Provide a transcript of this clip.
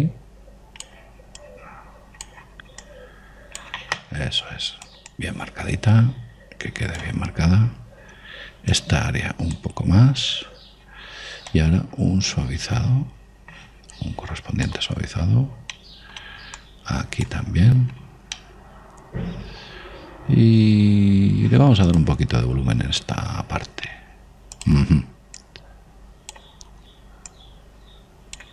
Eso es, bien marcadita, que quede bien marcada. Esta área un poco más. Y ahora un suavizado, un correspondiente suavizado. Aquí también. Y le vamos a dar un poquito de volumen en esta parte.